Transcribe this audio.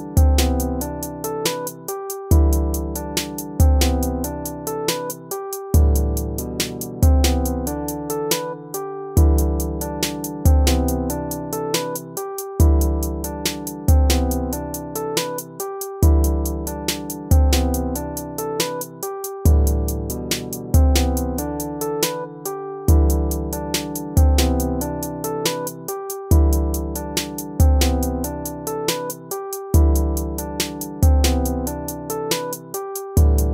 (no speech)